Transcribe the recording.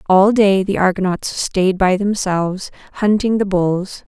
All day the Argonauts stayed by themselves, hunting the bulls.